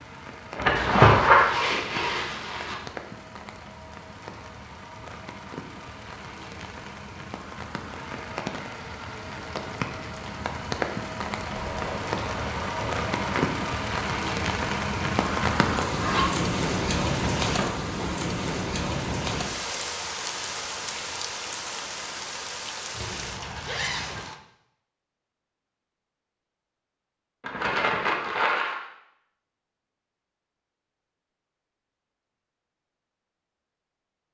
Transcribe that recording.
(no speech)